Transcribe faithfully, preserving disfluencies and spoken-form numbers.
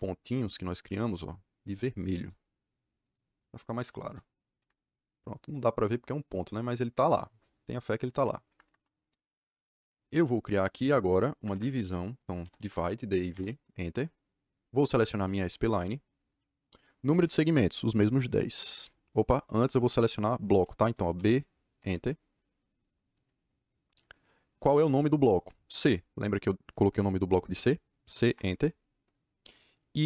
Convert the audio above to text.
pontinhos que nós criamos, ó, de vermelho. Pra ficar mais claro. Pronto, não dá pra ver porque é um ponto, né? Mas ele tá lá. Tenha fé que ele tá lá. Eu vou criar aqui agora uma divisão. Então, divide, D I V, Enter. Vou selecionar minha spline. Número de segmentos, os mesmos dez. Opa, antes eu vou selecionar bloco, tá? Então, ó, B, Enter. Qual é o nome do bloco? C. Lembra que eu coloquei o nome do bloco de C? C, Enter.